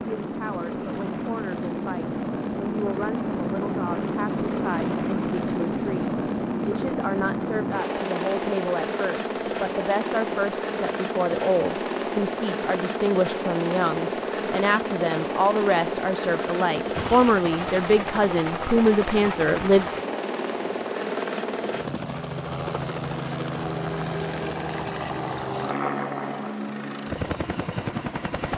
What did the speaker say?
His powers, but when cornered will fight. When you will run from a little dog, tap his side to indicate to retreat. Dishes are not served up to the whole table at first, but the best are first set before the old, whose seats are distinguished from the young, and after them all the rest are served alike. Formerly, their big cousin, Puma the Panther, lived